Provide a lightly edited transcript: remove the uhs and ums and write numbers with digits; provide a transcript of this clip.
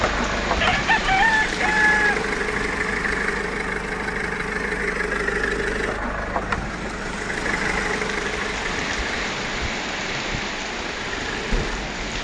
(no speech)